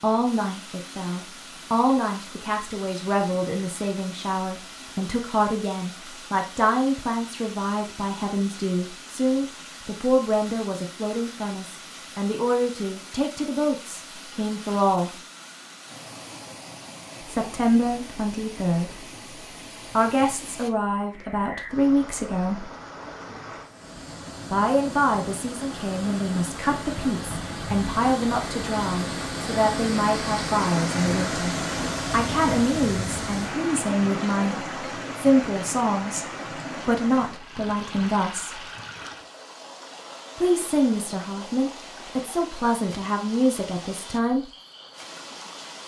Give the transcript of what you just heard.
All night they fell. All night the castaways revelled in the saving shower, and took heart again, like dying plants revived by heaven's dew. Soon the poor Brenda was a floating furnace, and the order to "take to the boats" came for all. September 23rd. Our guests arrived about 3 weeks ago. By and by the season came when they must cut the peats and pile them up to dry, so that they might have fires in the winter. I can amuse and please him with my simple songs, but not delight him thus. Please sing, Mr. Hoffman. It's so pleasant to have music at this time.